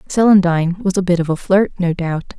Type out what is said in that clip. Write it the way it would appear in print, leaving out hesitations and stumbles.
Celandine was a bit of a flirt, no doubt.